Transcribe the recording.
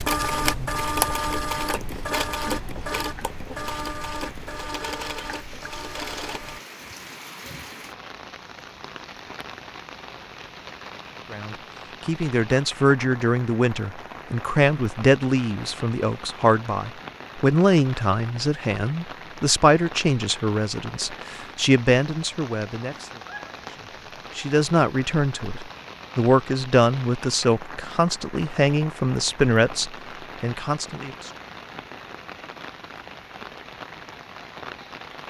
Keeping their dense verdure during the winter, and crammed with dead leaves from the oaks hard by. When laying time is at hand, the spider changes her residence. She abandons her web in excellent condition. She does not return to it. The work is done with the silk constantly hanging from the spinnerets and constantly